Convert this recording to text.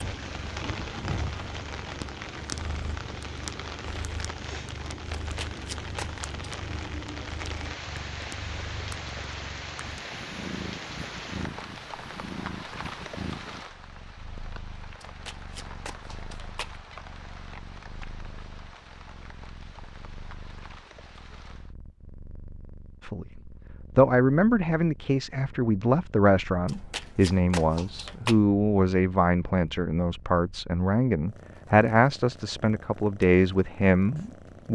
Though I remembered having the case after we'd left the restaurant, his name was, who was a vine planter in those parts, and Rangan had asked us to spend a couple of days with him